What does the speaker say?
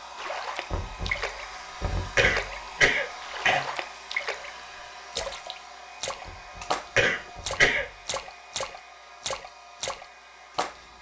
(no speech)